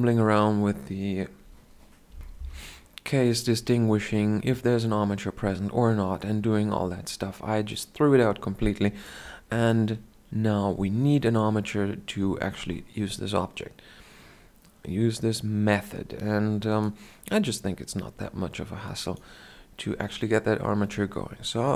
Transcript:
Around with the case, distinguishing if there's an armature present or not, and doing all that stuff. I just threw it out completely, and now we need an armature to actually use this object, use this method, and I just think it's not that much of a hassle to actually get that armature going. So